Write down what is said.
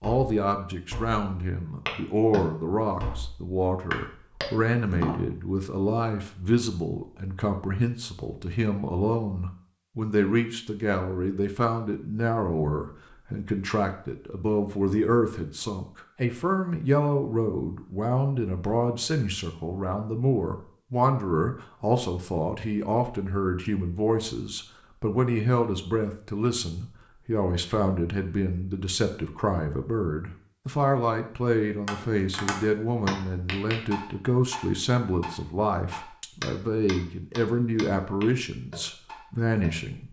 All the objects round him, the ore, the rocks, the water, were animated with a life visible and comprehensible to him alone. When they reached the gallery they found it narrower and contracted above where the earth had sunk. A firm yellow road wound in a broad semicircle round the moor. Wanderer also thought he often heard human voices, but when he held his breath to listen, he always found it had been the deceptive cry of a bird. The firelight played on the face of the dead woman and lent it a ghostly semblance of life by vague and ever new apparitions, vanishing,